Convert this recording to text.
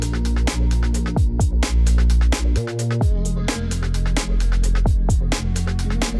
(no speech)